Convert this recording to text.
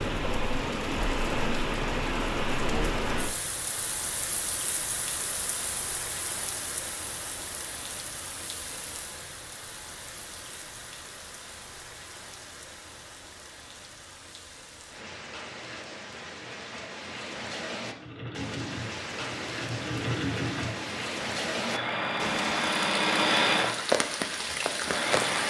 (no speech)